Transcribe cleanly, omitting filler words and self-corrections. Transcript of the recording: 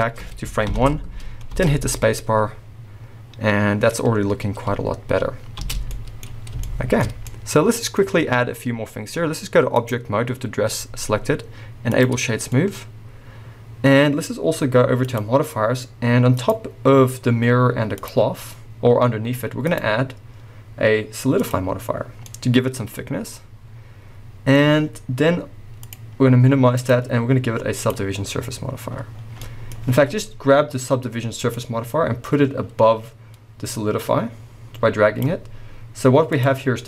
back to frame 1, then hit the spacebar, and that's already looking quite a lot better. Okay, so let's just quickly add a few more things here. Let's just go to object mode with the dress selected, enable shade smooth. And let's just also go over to our modifiers, and on top of the mirror and the cloth, or underneath it, we're going to add a solidify modifier to give it some thickness. And then we're going to minimize that, and we're going to give it a subdivision surface modifier. In fact, just grab the subdivision surface modifier and put it above the solidify by dragging it. So what we have here is